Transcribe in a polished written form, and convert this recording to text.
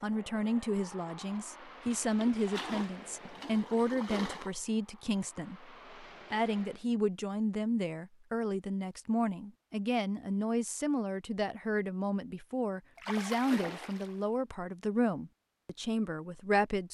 On returning to his lodgings, he summoned his attendants and ordered them to proceed to Kingston, adding that he would join them there early the next morning. Again, a noise similar to that heard a moment before resounded from the lower part of the room. The chamber, with rapid